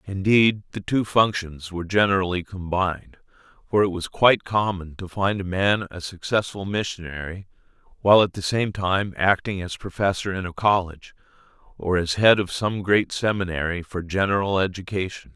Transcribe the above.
Indeed, the two functions were generally combined, for it was quite common to find a man a successful missionary, while at the same time acting as professor in a college, or as head of some great seminary for general education.